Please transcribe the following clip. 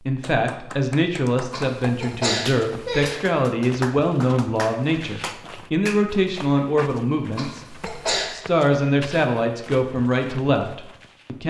In fact, as naturalists have ventured to observe, dextrality is a well-known law of nature. In their rotational and orbital movements, stars and their satellites go from right to left.